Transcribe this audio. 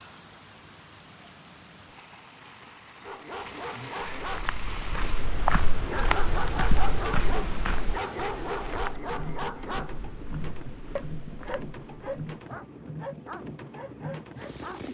(no speech)